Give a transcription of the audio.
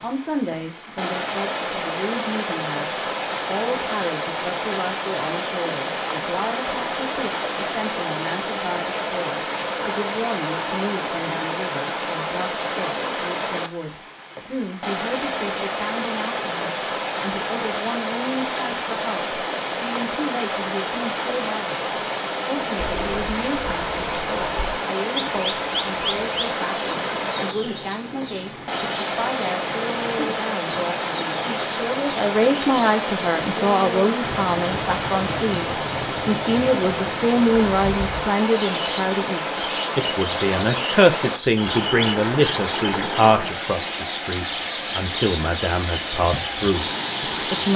On Sundays, when they slept in the rude meeting-house, old Harry took Dr. Rochester on his shoulder, and brought him across the heath to the sentinel mounted guard at the ford, to give warning if canoes came down the river, or brought stakes to Lidford Wood. Soon he heard the creature bounding after him, and he uttered one ringing shout for help, feeling too late that he had been foolhardy. Fortunately he was near Crampton before. I heard his bolt, and Frere's head backward, and would have ganged my gait, but she cried out, "Sit down, Dora." Therewith I raised my eyes to her, and saw a rosy palm in a saffron sleeve. Meseemed it was the full moon rising splendid in the cloudy east. It would be an accursed thing to bring the litter through the arch across the street until Madame has passed through.